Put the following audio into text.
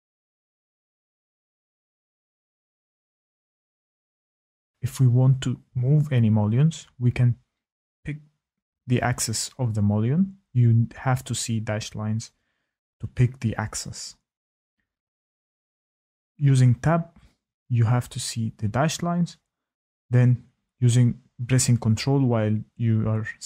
If we want to move any mullions, we can pick the axis of the mullion. You have to see dashed lines to pick the axis. Using tab, you have to see the dashed lines. Then pressing Ctrl while you are